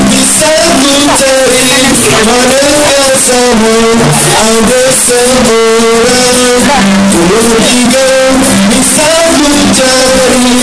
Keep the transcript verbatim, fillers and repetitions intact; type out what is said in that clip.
(no speech)